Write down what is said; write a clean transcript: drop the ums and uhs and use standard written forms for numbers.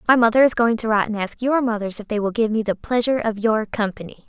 My mother is going to write and ask your mothers if they will give me the pleasure of your company.